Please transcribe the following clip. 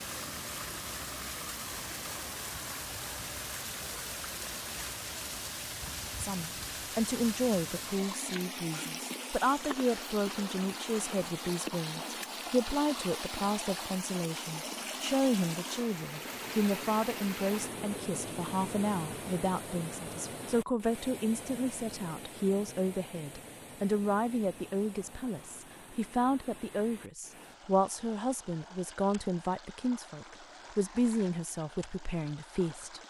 Summer, and to enjoy the cool sea breezes. But after he had broken Genichio's head with these words, he applied to it the plaster of consolation, showing him the children, whom the father embraced and kissed for half an hour without being satisfied. So Corvetto instantly set out, heels over head, and arriving at the ogre's palace, he found that the ogress, whilst her husband was gone to invite the kinsfolk, was busying herself with preparing the feast.